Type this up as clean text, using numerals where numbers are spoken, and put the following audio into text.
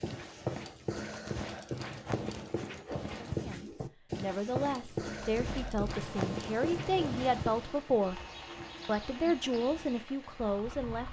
Nevertheless, there he felt the same hairy thing he had felt before, collected their jewels and a few clothes, and left